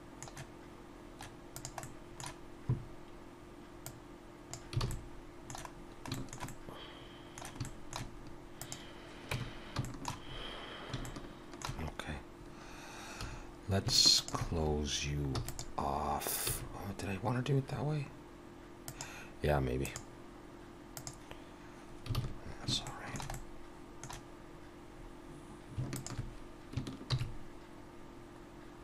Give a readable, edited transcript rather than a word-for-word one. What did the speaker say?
Let's close you off. Oh, did I want to do it that way? Yeah, maybe. That's all right.